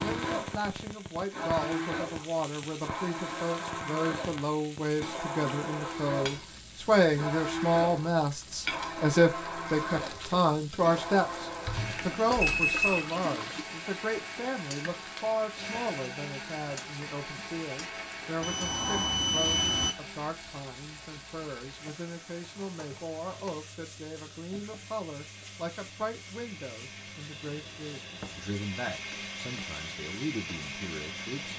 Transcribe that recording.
and the flashing of white gulls over the water where the plaintive boats rode the low waves together in the cove, swaying their small masts as if they kept time to our steps. The grove was so large that the great family looked far smaller than it had in the open field. There was a thick growth of dark pines and firs, with an occasional maple or oak that gave a gleam of color like a bright window in the gray street. Driven back, sometimes they eluded the Imperial troops